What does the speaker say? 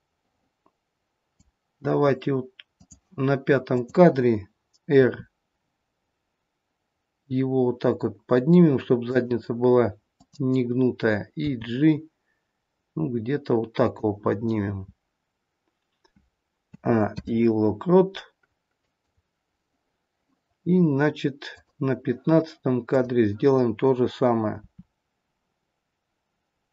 Давайте вот на 5-м кадре R. Его вот так вот поднимем, чтобы задница была не гнутая. И G. Ну, где-то вот так его поднимем. И локрот. И, значит, на 15-м кадре сделаем то же самое.